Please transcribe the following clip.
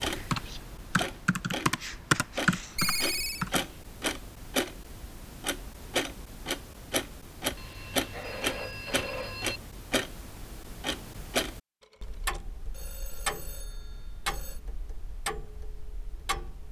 (no speech)